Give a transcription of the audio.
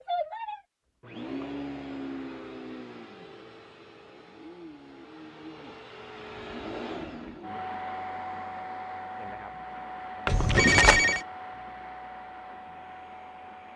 (no speech)